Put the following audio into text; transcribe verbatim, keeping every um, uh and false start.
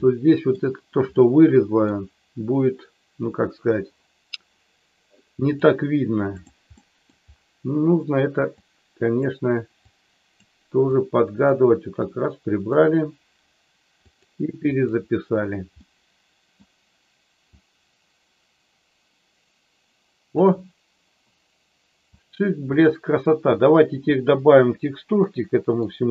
то здесь вот это то, что вылезло, будет, ну как сказать, не так видно. Нужно это, конечно, тоже подгадывать. Вот так раз прибрали и перезаписали. О! Цик, блеск, красота. Давайте теперь добавим текстурки к этому всему.